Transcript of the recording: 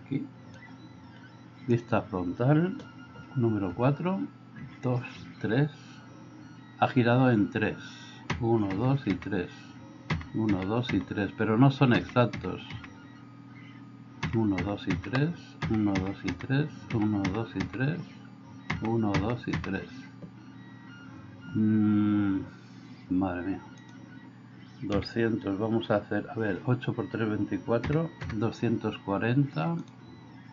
Aquí. Lista frontal, número 4, 2, 3. Ha girado en 3. 1, 2 y 3. 1, 2 y 3, pero no son exactos. 1, 2 y 3. 1, 2 y 3. 1, 2 y 3. 1, 2 y 3. Madre mía. 200, vamos a hacer, a ver, 8 por 3, 24, 240,